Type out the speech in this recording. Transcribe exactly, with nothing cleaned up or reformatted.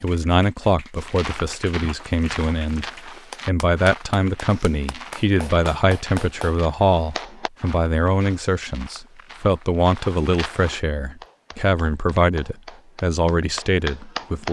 It was nine o'clock before the festivities came to an end, and by that time the company, heated by the high temperature of the hall, and by their own exertions, felt the want of a little fresh air. Cavern provided it, as already stated, with